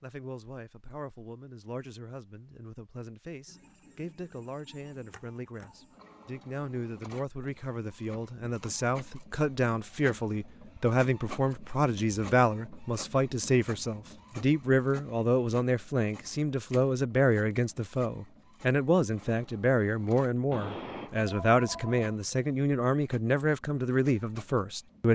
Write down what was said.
Leffingwell's wife, a powerful woman as large as her husband and with a pleasant face, gave Dick a large hand and a friendly grasp. Dick now knew that the North would recover the field, and that the South, cut down fearfully, though having performed prodigies of valor, must fight to save herself. The deep river, although it was on their flank, seemed to flow as a barrier against the foe, and it was, in fact, a barrier more and more, as without its command the Second Union Army could never have come to the relief of the First.